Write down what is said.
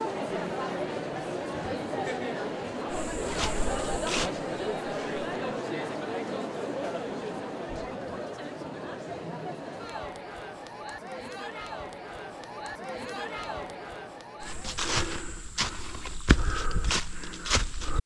(no speech)